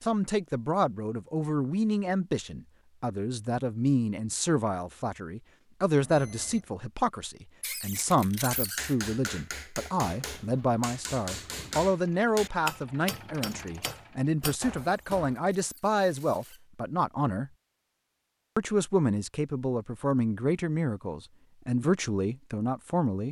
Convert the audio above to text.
Some take the broad road of overweening ambition, others that of mean and servile flattery, others that of deceitful hypocrisy, and some that of true religion. But I, led by my star, follow the narrow path of knight-errantry, and in pursuit of that calling I despise wealth, but not honor. A virtuous woman is capable of performing greater miracles, and virtually, though not formally,